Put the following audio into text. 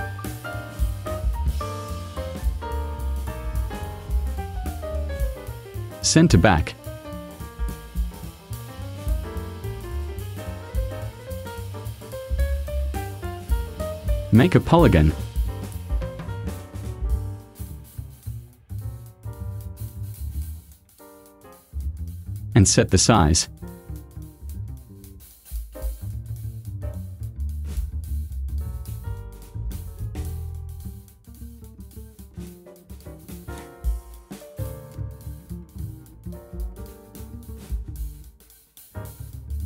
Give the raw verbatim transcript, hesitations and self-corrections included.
Center back. Make a polygon. And set the size.